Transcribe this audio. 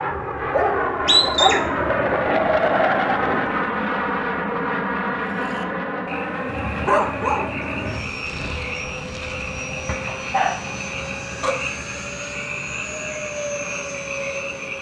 (no speech)